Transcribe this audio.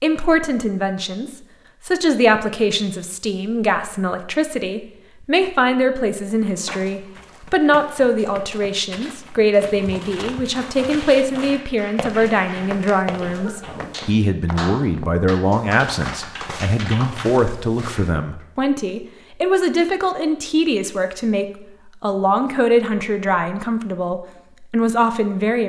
Important inventions, such as the applications of steam, gas, and electricity, may find their places in history, but not so the alterations, great as they may be, which have taken place in the appearance of our dining and drawing rooms. He had been worried by their long absence, and had gone forth to look for them. 20. It was a difficult and tedious work to make a long-coated hunter dry and comfortable, and was often very